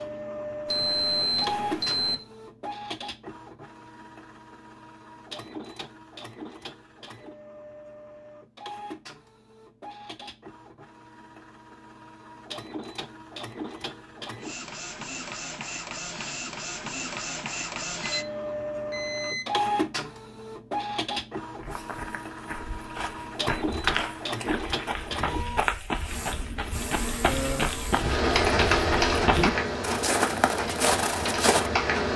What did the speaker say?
(no speech)